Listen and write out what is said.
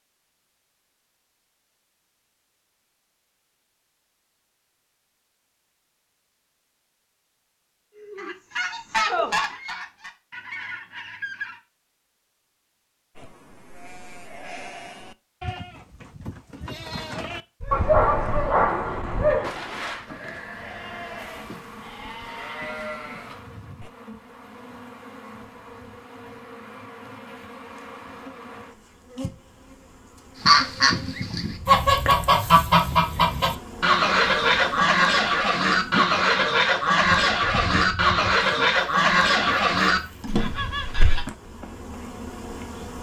(no speech)